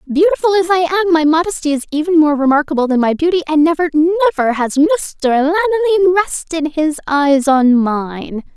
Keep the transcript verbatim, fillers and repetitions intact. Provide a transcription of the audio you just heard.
Beautiful as I am, my modesty is even more remarkable than my beauty, and never, never has Mister Lanolin rested his eyes on mine.